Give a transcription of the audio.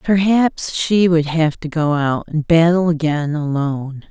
Perhaps she would have to go out and battle again alone.